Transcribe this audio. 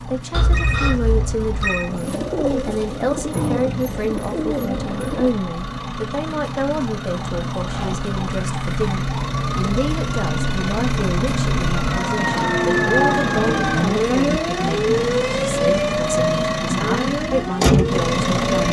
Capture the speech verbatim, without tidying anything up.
They chatted a few moments in the drawing room, and then Elsie carried her friend off with her to her own room, that they might go on with their talk while she was getting dressed for dinner. Indeed it does, and I feel richer in that possession than all the gold and money could make me, she said, pressing into his heart. I hope my little girl is not going